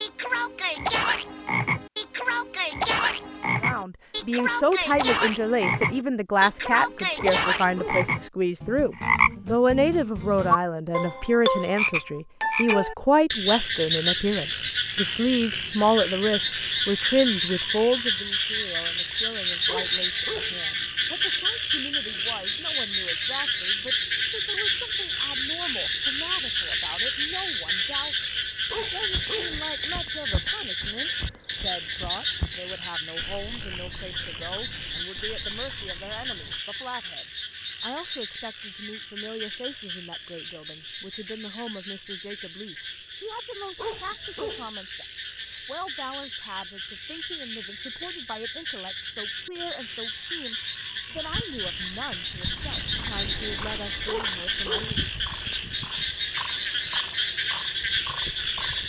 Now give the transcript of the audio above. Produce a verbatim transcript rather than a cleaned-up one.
being so tightly interlaced that even the glass cat could scarcely find a place to squeeze through. Though a native of Rhode Island and of Puritan ancestry, he was quite Western in appearance. The sleeves, small at the wrist, were trimmed with folds of the material and a quilling of white lace at the hand. What the science community was, no one knew exactly, but that there was something abnormal, fanatical about it, no one doubted. It doesn't seem like much of a punishment, said Trot. They would have no homes and no place to go, and would be at the mercy of their enemies, the Flatheads. I also expected to meet familiar faces in that great building, which had been the home of Mister Jacob Leese. He had the most practical common sense, well-balanced habits of thinking and living supported by an intellect so clear and so keen that I knew of none to himself. Times he had let us dream with from under the